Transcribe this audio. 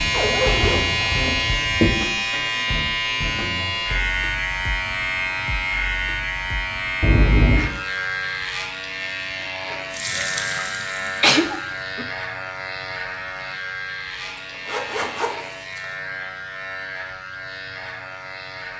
(no speech)